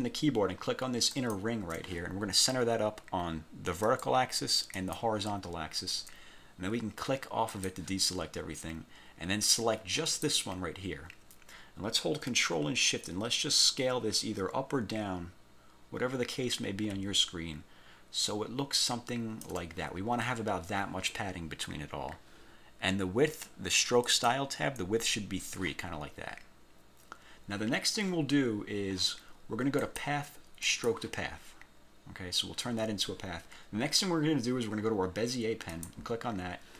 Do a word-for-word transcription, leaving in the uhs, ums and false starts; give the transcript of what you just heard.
the keyboard and click on this inner ring right here, and we're going to center that up on the vertical axis and the horizontal axis, and then we can click off of it to deselect everything, and then select just this one right here. And let's hold Control and Shift, and let's just scale this either up or down, whatever the case may be on your screen, so it looks something like that. We want to have about that much padding between it all. And the width, the stroke style tab, the width should be three, kind of like that. Now the next thing we'll do is we're going to go to path, stroke to path. Okay, so we'll turn that into a path. The next thing we're going to do is we're going to go to our Bezier pen and click on that.